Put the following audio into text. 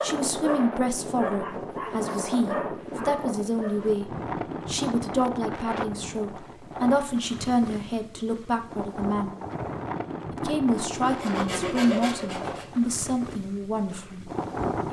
She was swimming breast forward, as was he, for that was his only way, she with a dog-like paddling stroke, and often she turned her head to look backward at the man. It came most strikingly in spring and autumn, and was something wonderful.